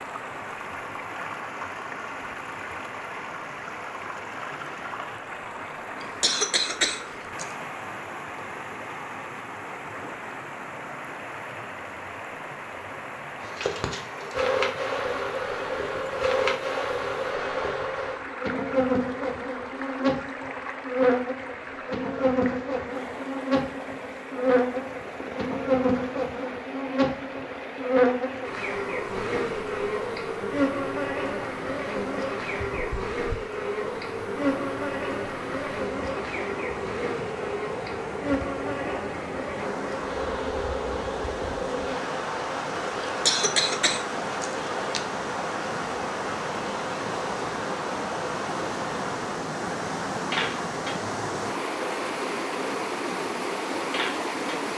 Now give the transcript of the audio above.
(no speech)